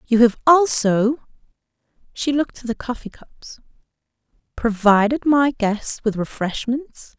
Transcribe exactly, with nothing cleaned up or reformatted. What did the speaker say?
You have also," she looked to the coffee cups, "provided my guests with refreshments